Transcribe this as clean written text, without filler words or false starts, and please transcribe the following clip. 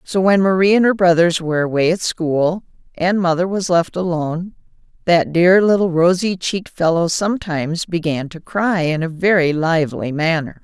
So when Marie and her brothers were away at school and Mother was left alone, that dear little rosy-cheeked fellow sometimes began to cry in a very lively manner.